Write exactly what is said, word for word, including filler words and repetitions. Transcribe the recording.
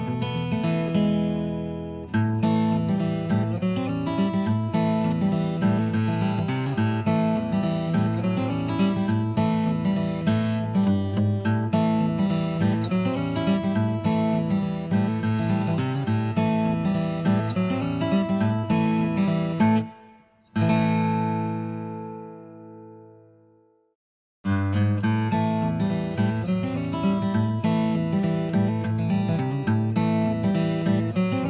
(no speech)